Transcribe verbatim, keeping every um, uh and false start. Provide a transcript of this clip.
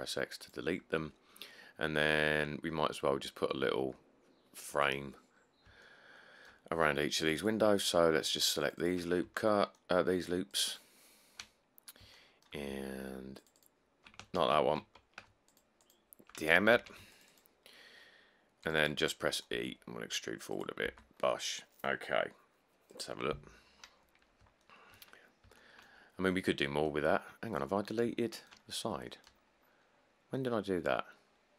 press X to delete them, and then we might as well just put a little frame around each of these windows. So let's just select these loop cut, uh, these loops, and not that one. Damn it! And then just press E, and we'll extrude forward a bit. Bosh. Okay, let's have a look. I mean, we could do more with that. Hang on, have I deleted the side? When did I do that?